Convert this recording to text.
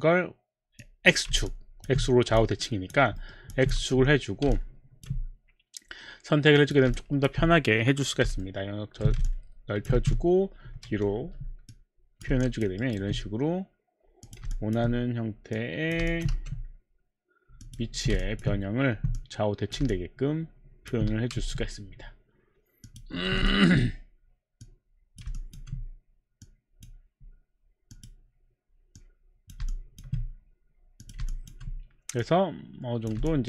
걸 X축으로 좌우 대칭이니까 X축을 해주고 선택을 해주게 되면 조금 더 편하게 해줄 수가 있습니다. 영역 넓혀주고 뒤로 표현해주게 되면 이런 식으로 원하는 형태의 위치의 변형을 좌우 대칭되게끔 표현을 해줄 수가 있습니다. 그래서 어느 정도 이제